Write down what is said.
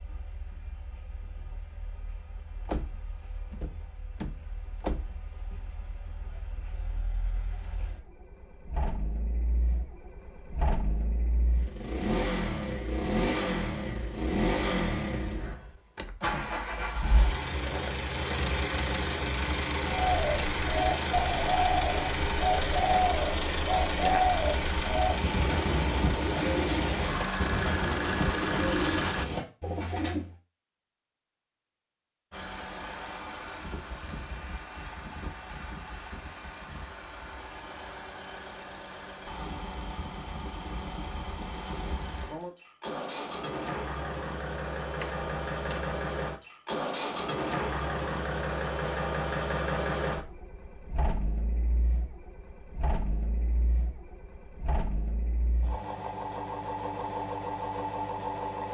Vamos.